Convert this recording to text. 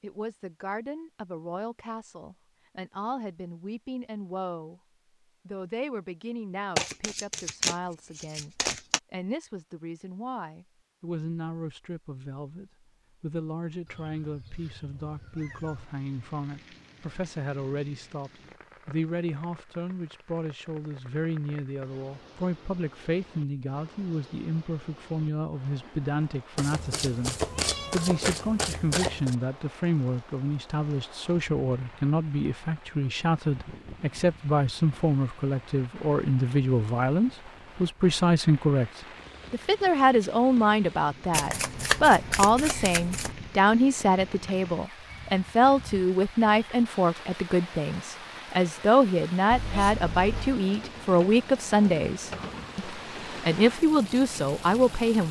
It was the garden of a royal castle, and all had been weeping and woe, though they were beginning now to pick up their smiles again. And this was the reason why. It was a narrow strip of velvet, with a larger triangular piece of dark blue cloth hanging from it. Professor had already stopped, with a ready half-turn which brought his shoulders very near the other wall. For a public faith in legality was the imperfect formula of his pedantic fanaticism, but the subconscious conviction that the framework of an established social order cannot be effectually shattered except by some form of collective or individual violence was precise and correct. The fiddler had his own mind about that, but all the same, down he sat at the table, and fell to with knife and fork at the good things, as though he had not had a bite to eat for a week of Sundays. And if he will do so, I will pay him